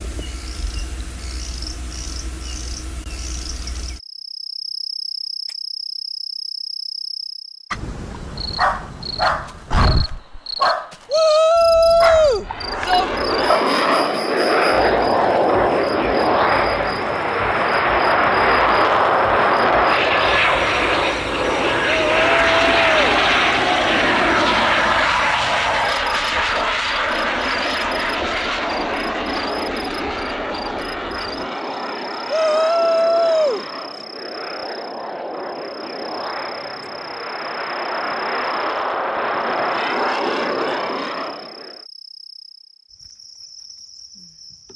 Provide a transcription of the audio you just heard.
(no speech)